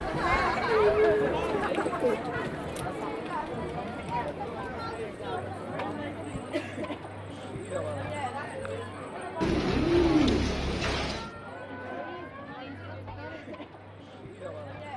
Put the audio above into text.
(no speech)